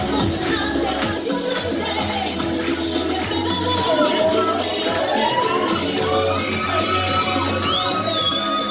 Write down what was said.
(no speech)